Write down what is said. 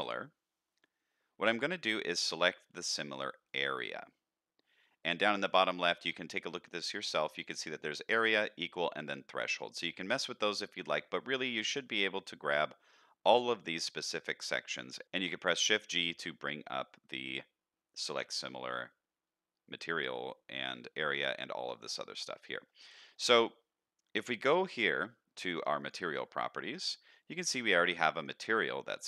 similar, what I'm going to do is select the similar area. And down in the bottom left, you can take a look at this yourself. You can see that there's area, equal, and then threshold. So you can mess with those if you'd like, but really you should be able to grab all of these specific sections. And you can press Shift-G to bring up the select similar material and area and all of this other stuff here. So if we go here to our material properties, you can see we already have a material that's